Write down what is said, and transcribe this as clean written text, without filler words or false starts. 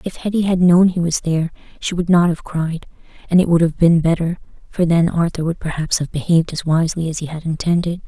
If Hetty had known he was there, she would not have cried, and it would have been better, for then Arthur would perhaps have behaved as wisely as he had intended.